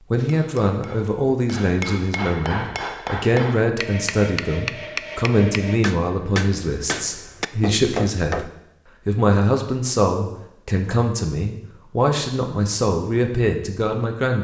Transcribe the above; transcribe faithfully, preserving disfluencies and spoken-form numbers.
When he had run over all these names in his memory, again read and studied them, commenting meanwhile upon his lists, he shook his head. If my husband's soul can come to me, why should not my soul reappear to guard my grandchildren?